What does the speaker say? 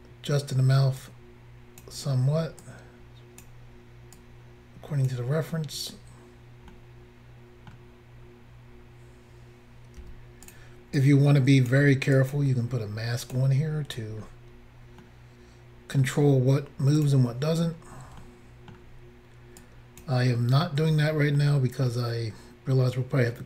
adjusting the mouth somewhat according to the reference. If you want to be very careful, you can put a mask on here to control what moves and what doesn't. I am not doing that right now because I realize we'll probably have to